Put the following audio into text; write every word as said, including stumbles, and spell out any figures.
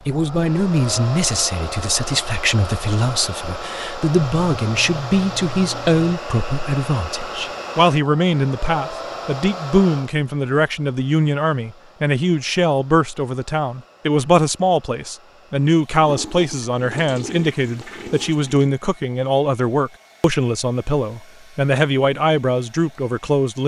It was by no means necessary to the satisfaction of the philosopher that the bargain should be to his own proper advantage. While he remained in the path, a deep boom came from the direction of the Union army, and a huge shell burst over the town. It was but a small place, and new callous places on her hands indicated that she was doing the cooking and all other work, motionless on the pillow, and the heavy white eyebrows drooped over closed lids.